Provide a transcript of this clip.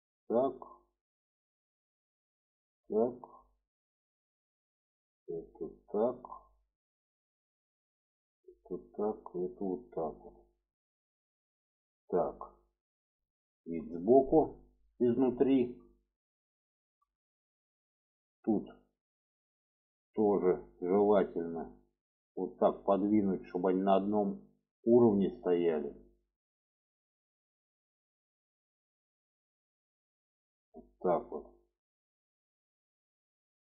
это вот так вот. Так, вид сбоку, изнутри. Тут тоже желательно вот так подвинуть, чтобы они на одном уровне стояли. Вот так вот.